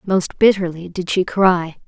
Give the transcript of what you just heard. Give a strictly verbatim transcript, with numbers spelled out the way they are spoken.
Most bitterly did she cry.